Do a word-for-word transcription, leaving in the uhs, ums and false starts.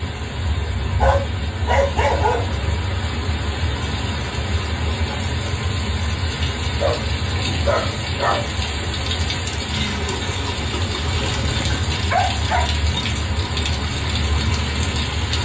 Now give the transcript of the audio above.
(no speech)